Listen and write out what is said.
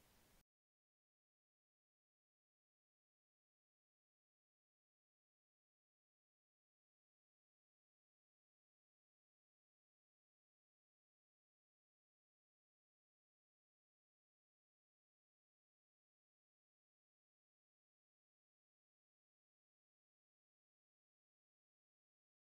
(no speech)